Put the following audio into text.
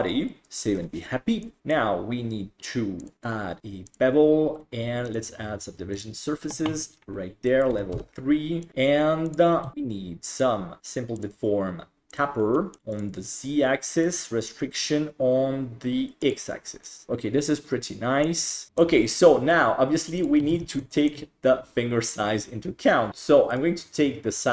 save and be happy. Now we need to add a bevel, and let's add subdivision surfaces right there, level 3. And we need some simple deform tapper on the z-axis, restriction on the x-axis. Okay, this is pretty nice. Okay, so now obviously we need to take the finger size into account. So I'm going to take the size